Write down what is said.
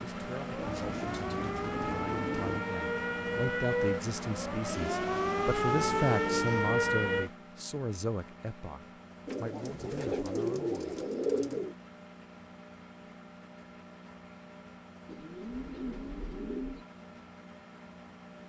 As current consultants attempt to define the ptarmigan wiped out the existing species, but for this fact, some monster of the Saurozoic epoch might rule today upon our own world.